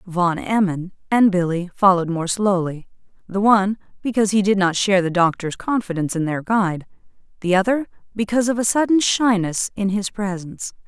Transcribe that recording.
Von Emmen and Billy followed more slowly, the one because he did not share the doctor's confidence in their guide, the other because of a sudden shyness in his presence.